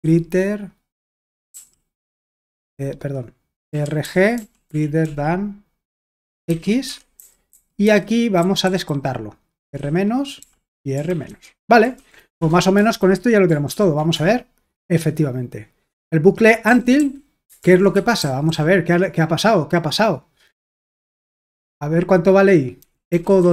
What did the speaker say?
greater, rg greater than x, y aquí vamos a descontarlo, r menos y r menos. Vale, pues más o menos con esto ya lo tenemos todo. Vamos a ver, efectivamente, el bucle until, ¿qué es lo que pasa? Vamos a ver qué ha pasado. A ver cuánto vale y eco